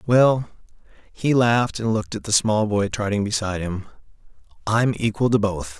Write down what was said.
Well, he laughed and looked at the small boy trotting beside him. I'm equal to both.